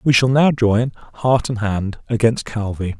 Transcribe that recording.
We shall now join heart and hand against Calvi.